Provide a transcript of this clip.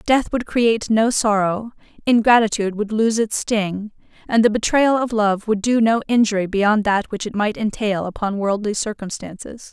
Death would create no sorrow, ingratitude would lose its sting, and the betrayal of love would do no injury beyond that which it might entail upon worldly circumstances.